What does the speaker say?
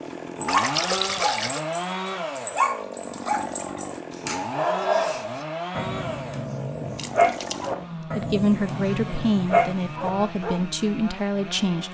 had given her greater pain than if all had been too entirely changed